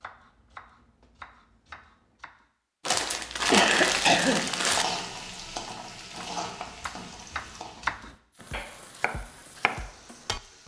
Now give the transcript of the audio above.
(no speech)